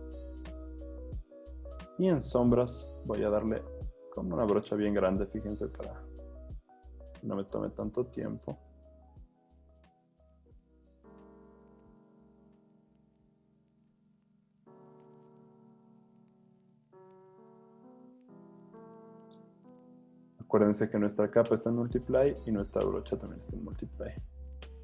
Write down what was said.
Y en sombras voy a darle con una brocha bien grande, fíjense, para que no me tome tanto tiempo. Acuérdense que nuestra capa está en Multiply y nuestra brocha también está en Multiply.